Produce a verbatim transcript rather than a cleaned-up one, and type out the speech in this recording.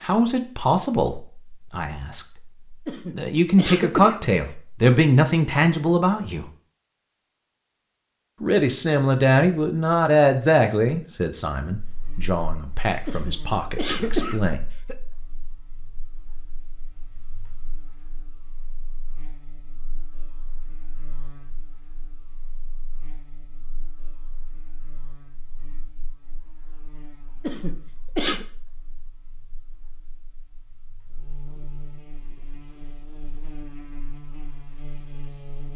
"How is it possible?" I asked. "You can take a cocktail, there being nothing tangible about you." "Pretty similar, Daddy, but not exactly," said Simon, drawing a pack from his pocket to explain.